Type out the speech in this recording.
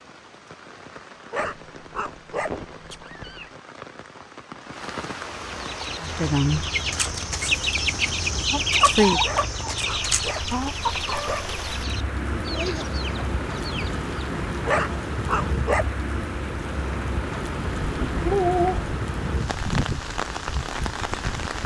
Sleep.